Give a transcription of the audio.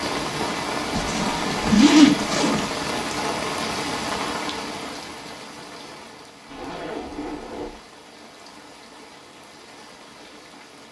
(no speech)